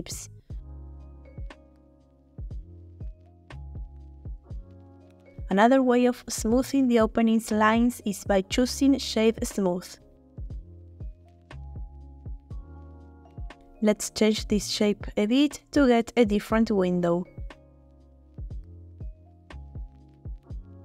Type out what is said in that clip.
Another way of smoothing the opening's lines is by choosing Shade Smooth. Let's change this shape a bit to get a different window.